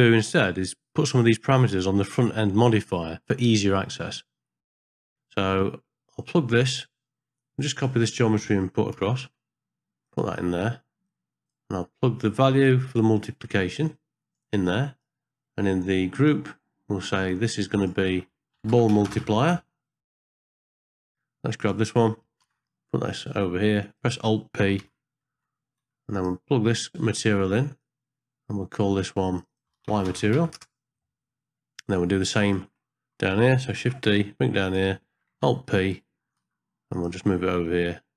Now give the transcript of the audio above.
do instead is put some of these parameters on the front end modifier for easier access. So I'll plug this, I'll just copy this geometry and put across, put that in there, and I'll plug the value for the multiplication in there, and in the group we'll say this is going to be ball multiplier. Let's grab this one, put this over here, press Alt P, and then we'll plug this material in, and we'll call this one Y material. And then we'll do the same down here, so Shift D, bring it down here, Alt P, and we'll just move it over here